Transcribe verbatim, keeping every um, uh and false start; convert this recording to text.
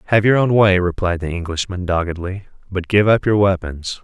"Have your own way," replied the Englishman doggedly, "but give up your weapons."